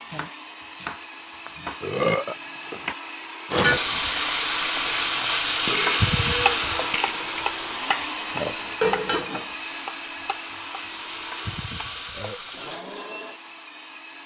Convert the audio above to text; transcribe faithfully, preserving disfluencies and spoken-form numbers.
Yeah. Uh,